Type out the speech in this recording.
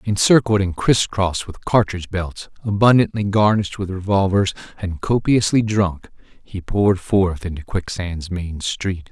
encircled and crisscrossed with cartridge belts, abundantly garnished with revolvers, and copiously drunk, he poured forth into Quicksand's main street.